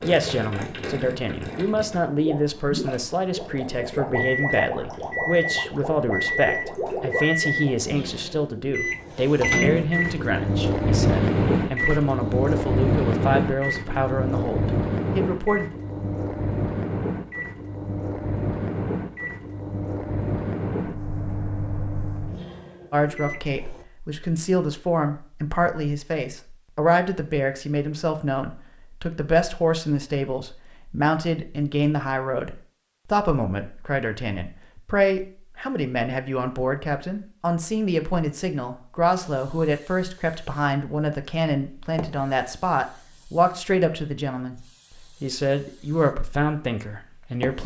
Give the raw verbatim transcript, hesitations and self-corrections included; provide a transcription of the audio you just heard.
Yes, gentlemen, said D'Artagnan, we must not leave this person the slightest pretext for behaving badly, which, with all due respect, I fancy he is anxious still to do. They would have carried him to Greenwich, he said, and put him on board a felucca with five barrels of powder in the hold. It reported... large rough cape, which concealed his form and partly his face. Arrived at the barracks, he made himself known, took the best horse in the stables, mounted, and gained the high road. "Stop a moment," cried D'Artagnan. "Pray, how many men have you on board, captain?" On seeing the appointed signal, Groslow, who had at first crept behind one of the cannon planted on that spot, walked straight up to the gentleman. He said, "You are a profound thinker, and your